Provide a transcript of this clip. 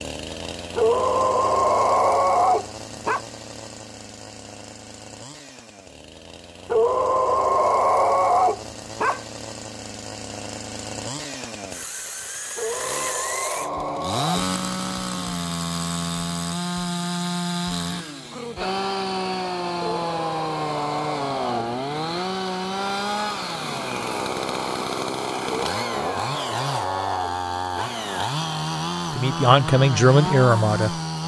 Meet the oncoming German air armada.